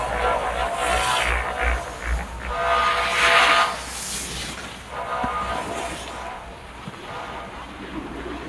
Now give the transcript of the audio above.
(no speech)